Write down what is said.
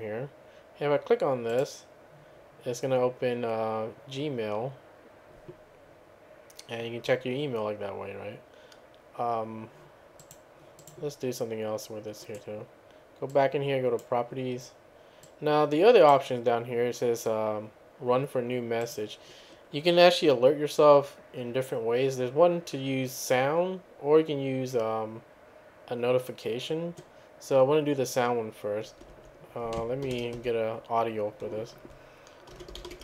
here. If I click on this, it's going to open Gmail, and you can check your email like that way, right? Let's do something else with this here too. Go back in here, go to properties. Now the other option down here, it says run for new message. You can actually alert yourself in different ways. There's one to use sound, or you can use a notification. So I want to do the sound one first. Let me get an audio for this.